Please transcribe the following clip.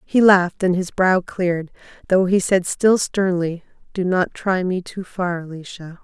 He laughed, and his brow cleared, though he said still sternly, "Do not try me too far, Alicia."